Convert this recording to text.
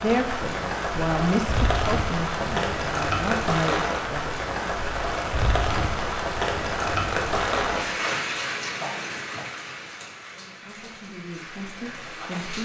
Therefore, while Mr. Tulkinghorn did not know what an opportunity existed when 3